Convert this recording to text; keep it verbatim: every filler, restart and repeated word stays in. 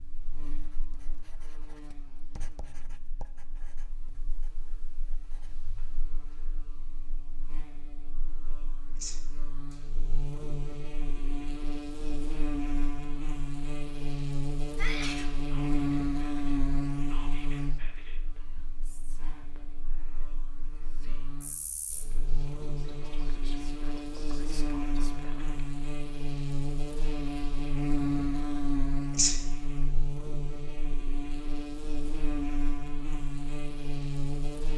(no speech)